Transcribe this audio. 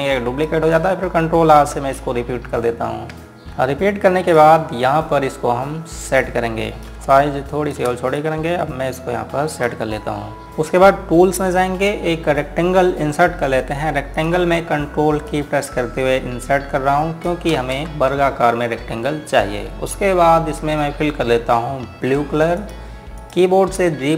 ये डुप्लीकेट हो जाता है। फिर कंट्रोल आर से मैं इसको रिपीट कर देता हूँ। रिपीट करने के बाद यहाँ पर इसको हम सेट करेंगे, साइज थोड़ी सी और छोटी करेंगे। अब मैं इसको यहाँ पर सेट कर लेता हूँ। उसके बाद टूल्स में जाएंगे, एक रेक्टेंगल इंसर्ट कर लेते हैं। रेक्टेंगल में कंट्रोल की प्रेस करते हुए इंसर्ट कर रहा हूँ क्योंकि हमें वर्गाकार में रेक्टेंगल चाहिए। उसके बाद इसमें मैं फिल कर लेता हूँ ब्लू कलर। कीबोर्ड से G